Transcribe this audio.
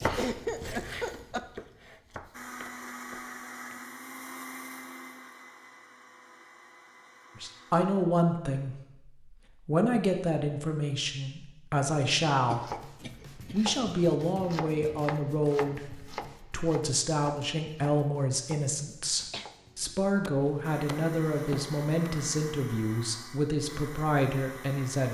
I know one thing. When I get that information, as I shall, we shall be a long way on the road towards establishing Elmore's innocence. Spargo had another of his momentous interviews with his proprietor and his editor.